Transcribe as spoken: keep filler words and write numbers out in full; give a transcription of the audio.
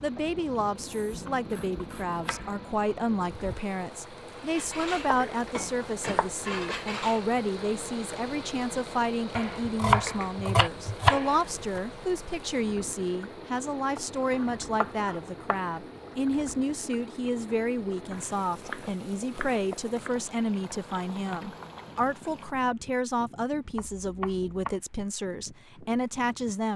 The baby lobsters, like the baby crabs, are quite unlike their parents. They swim about at the surface of the sea, and already they seize every chance of fighting and eating their small neighbors. The lobster, whose picture you see, has a life story much like that of the crab. In his new suit, he is very weak and soft, an easy prey to the first enemy to find him. Artful crab tears off other pieces of weed with its pincers and attaches them